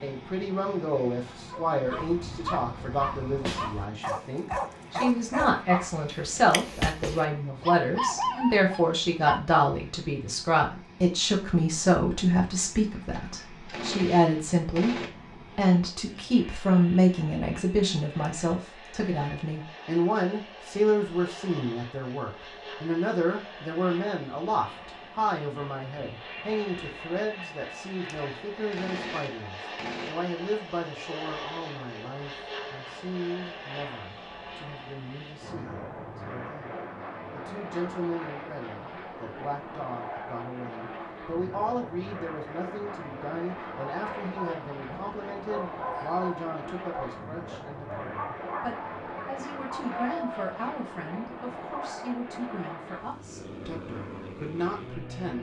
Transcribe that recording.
A pretty rum go if Squire ain't to talk for Dr. Livesey, I should think. She was not excellent herself at the writing of letters, and therefore she got Dolly to be the scribe. It shook me so to have to speak of that, she added simply, and to keep from making an exhibition of myself took it out of me. In one, sailors were seen at their work. In another, there were men aloft, high over my head, hanging to threads that seemed no thicker than spiders. Though I had lived by the shore all my life, I seemed never to have been near the sea till then. The two gentlemen regretted that Black Dog had gone away, but we all agreed there was nothing to be done, and after he had been complimented, Long John took up his crutch and departed. But as you were too grand for our friend, of course you were too grand for us. Doctor could not pretend